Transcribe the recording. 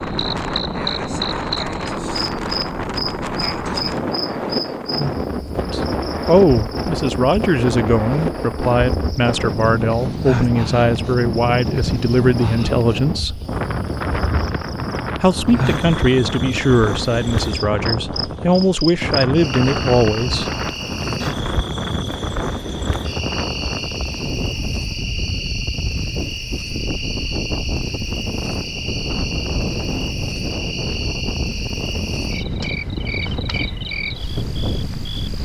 E ahora sí, "Oh, Mrs. Rogers isn't going," replied Master Bardell, opening his eyes very wide as he delivered the intelligence. "How sweet the country is, to be sure," sighed Mrs. Rogers. "I almost wish I lived in it always."